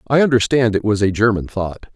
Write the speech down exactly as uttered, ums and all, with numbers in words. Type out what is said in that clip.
I understand it was a German thought.